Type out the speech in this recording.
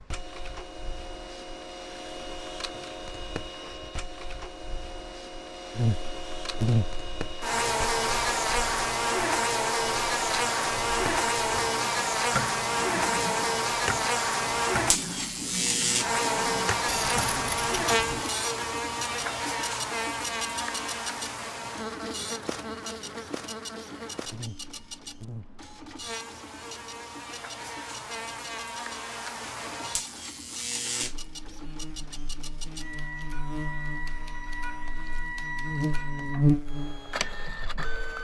(no speech)